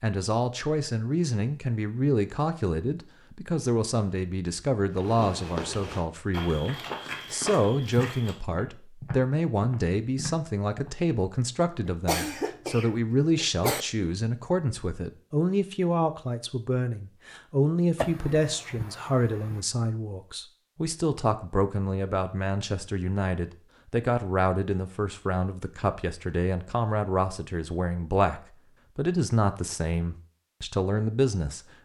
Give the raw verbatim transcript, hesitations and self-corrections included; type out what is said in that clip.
And as all choice and reasoning can be really calculated, because there will someday be discovered the laws of our so-called free will, so, joking apart, there may one day be something like a table constructed of them, so that we really shall choose in accordance with it. Only a few arc lights were burning. Only a few pedestrians hurried along the sidewalks. We still talk brokenly about Manchester United. They got routed in the first round of the Cup yesterday, and Comrade Rossiter is wearing black. But it is not the same. To learn the business,